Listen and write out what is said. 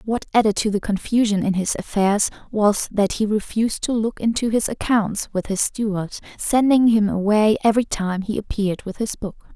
What added to the confusion in his affairs was that he refused to look into his accounts with his steward, sending him away every time he appeared with his book.